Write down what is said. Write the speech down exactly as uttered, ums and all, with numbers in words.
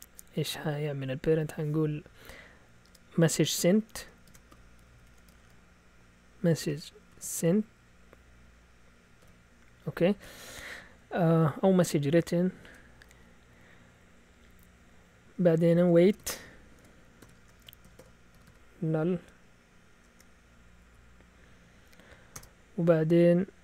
ايش هيعمل البيرنت؟ هنقول مسج سنت مسج سنت اوكي آه او مسج ريتن، بعدين wait null، وبعدين